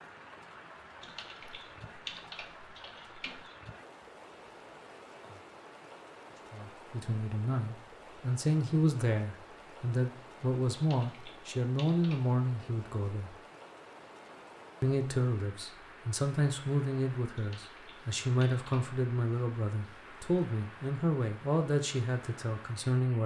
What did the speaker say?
Between 8 and 9, and saying he was there, and that what was more, she had known in the morning he would go there, giving it to her lips, and sometimes smoothing it with hers, as she might have comforted my little brother, told me, in her way, all that she had to tell concerning what